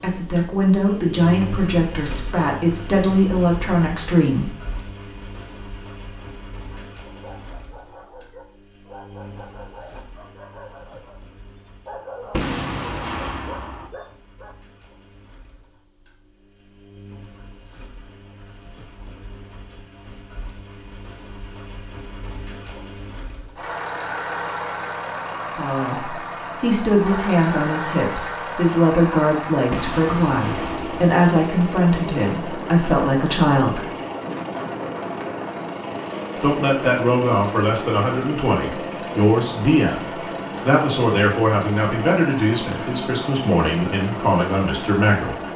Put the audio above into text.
At the deck window, the giant projector spat its deadly electronic stream. Follow. He stood with hands on his hips, his leather-garbed legs spread wide, and as I confronted him, I felt like a child. Don't let that rogue off for less than 120. Yours, DF. Vavasor, therefore, having nothing better to do, spent his Christmas morning in calling on Mr. Mackerel.